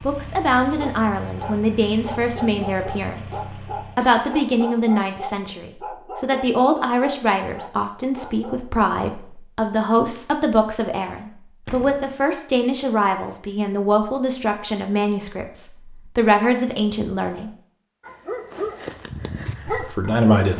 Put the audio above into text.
Books abounded in Ireland when the Danes first made their appearance, about the beginning of the 9th century, so that the old Irish writers often speak with pride of the hosts of the books of Erin. But with the first Danish arrivals began the woeful destruction of manuscripts, the records of ancient learning. For Dynamite is